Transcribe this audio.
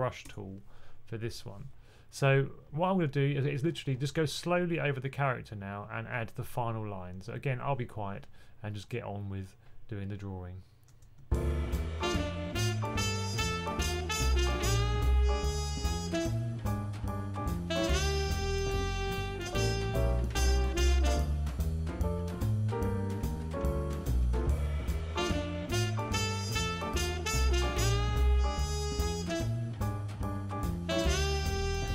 brush tool for this one. So what I'm going to do is literally just go slowly over the character now and add the final line. So again, I'll be quiet and just get on with doing the drawing.